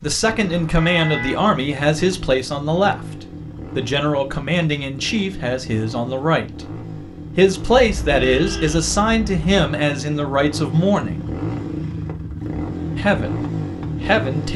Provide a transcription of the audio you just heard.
The second in command of the army has his place on the left. The general commanding in chief has his on the right. His place, that is assigned to him as in the rites of mourning. Heaven